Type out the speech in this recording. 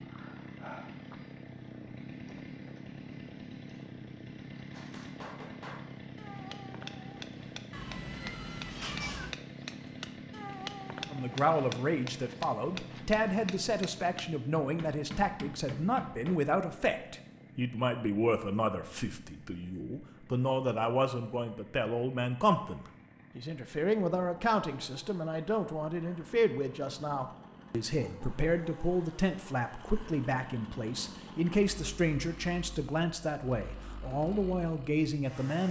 From the growl of rage that followed, Tad had the satisfaction of knowing that his tactics had not been without effect. It might be worth another 50 to you to know that I wasn't going to tell Old Man Compton. He's interfering with our accounting system, and I don't want it interfered with just now. His head prepared to pull the tent flap quickly back in place in case the stranger chanced to glance that way, all the while gazing at the man